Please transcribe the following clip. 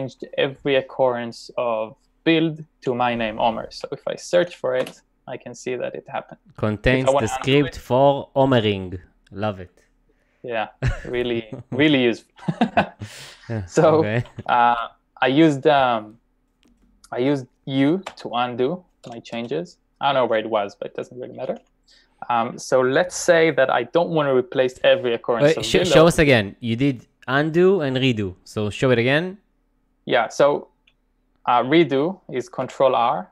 every occurrence of build to my name Omer. So if I search for it, I can see that it happened. Contains the script for Omering. Love it. Yeah, really, really useful. So okay. I used U to undo my changes. I don't know where it was, but it doesn't really matter. So let's say that I don't want to replace every occurrence. Wait, show us again. You did undo and redo. So show it again. Yeah. So redo is Control R.